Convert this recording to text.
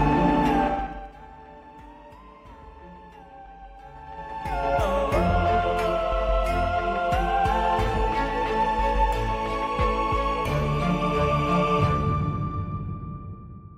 (no speech)